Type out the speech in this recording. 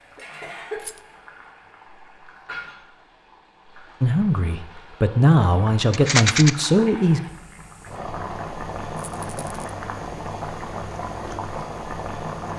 I'm hungry, but now I shall get my food so easy.